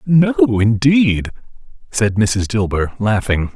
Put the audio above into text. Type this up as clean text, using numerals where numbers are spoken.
"No, indeed," said Mrs. Dilber, laughing.